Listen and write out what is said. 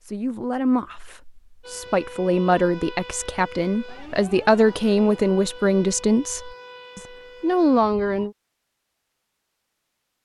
So you've let him off, spitefully muttered the ex-captain, as the other came within whispering distance. No longer in